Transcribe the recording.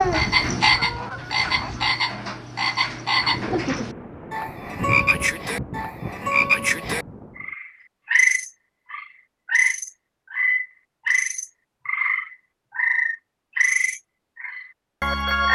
(no speech)